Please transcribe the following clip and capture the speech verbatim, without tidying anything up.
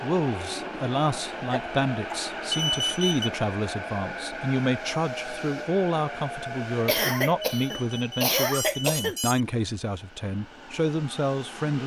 Wolves, alas, like bandits, seem to flee the traveller's advance, and you may trudge through all our comfortable Europe and not meet with an adventure worth the name. Nine cases out of ten show themselves friendly